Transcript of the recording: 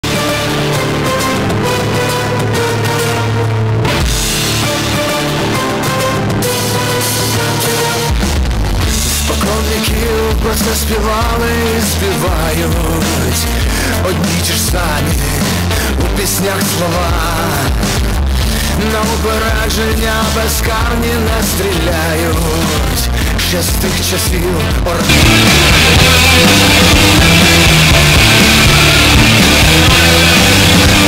Спокон віків про це співали і співають одні ті ж самі у піснях слова. На упередження безкарні не стріляють ще з тих часів